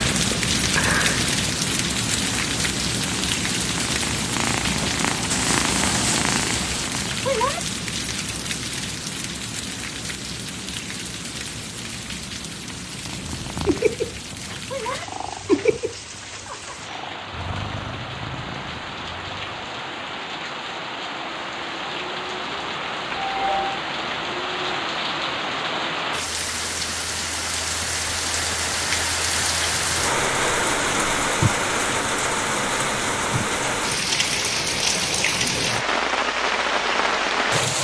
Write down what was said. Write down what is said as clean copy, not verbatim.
(no speech)